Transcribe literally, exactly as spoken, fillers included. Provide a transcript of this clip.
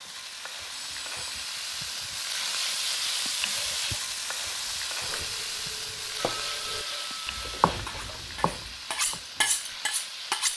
(no speech)